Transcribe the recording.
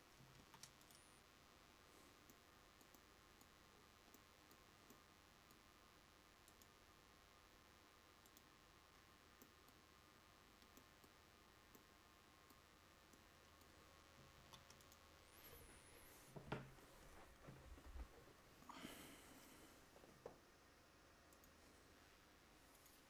(no speech)